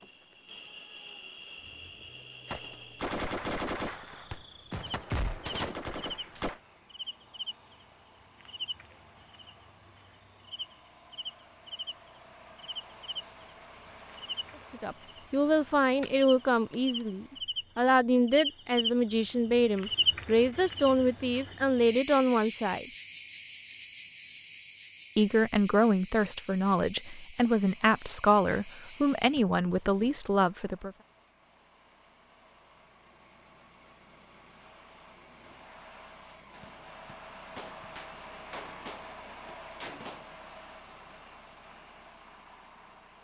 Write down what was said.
It up. You will find it will come easily. Aladdin did as the magician bade him, raised the stone with ease and laid it on one side. Eager and growing thirst for knowledge, and was an apt scholar, whom anyone with the least love for the profession.